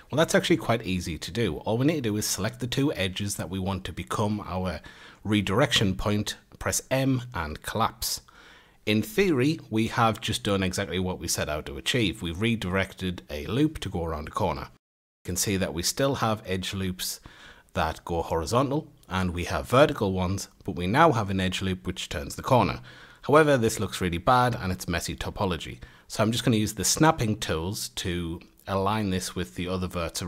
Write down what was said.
Well, that's actually quite easy to do. All we need to do is select the two edges that we want to become our redirection point, press M and collapse. In theory, we have just done exactly what we set out to achieve. We've redirected a loop to go around a corner. You can see that we still have edge loops that go horizontal, and we have vertical ones, but we now have an edge loop which turns the corner. However, this looks really bad and it's messy topology. So I'm just going to use the snapping tools to align this with the other verts